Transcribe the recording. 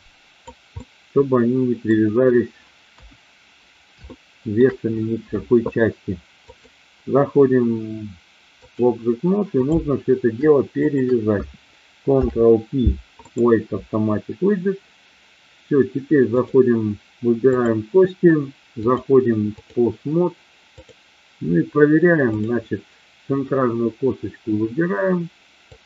чтобы они не привязались весами ни к какой части. Заходим в Object Mode и нужно все это дело перевязать. Ctrl-P Weight Automatic Widget. Все, теперь заходим, выбираем кости, заходим в Post Mode. Ну и проверяем, значит, центральную косточку выбираем.